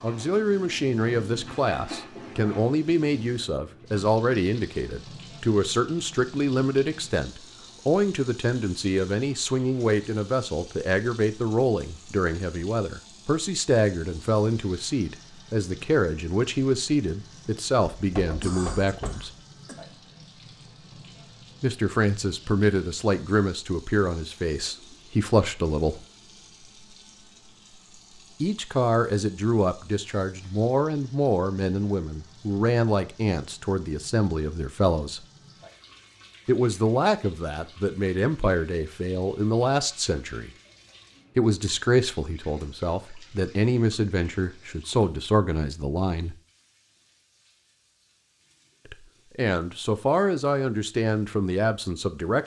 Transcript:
Auxiliary machinery of this class can only be made use of, as already indicated, to a certain strictly limited extent, owing to the tendency of any swinging weight in a vessel to aggravate the rolling during heavy weather. Percy staggered and fell into a seat as the carriage in which he was seated itself began to move backwards. Mr. Francis permitted a slight grimace to appear on his face. He flushed a little. Each car, as it drew up, discharged more and more men and women, who ran like ants toward the assembly of their fellows. It was the lack of that made Empire Day fail in the last century. It was disgraceful, he told himself, that any misadventure should so disorganize the line. And, so far as I understand from the absence of direct